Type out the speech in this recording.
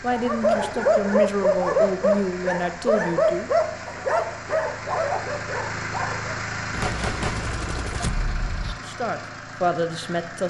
Why didn't you stop your miserable old mule when I told you to? Start. We hadden dus met